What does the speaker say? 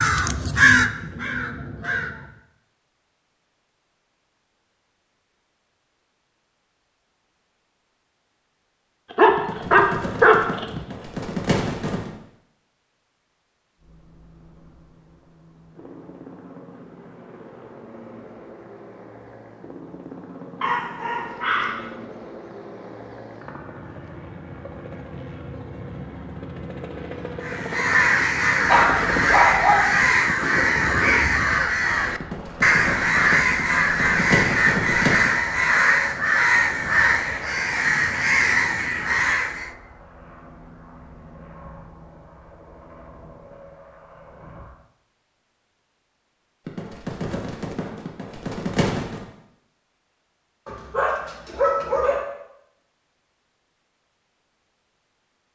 (no speech)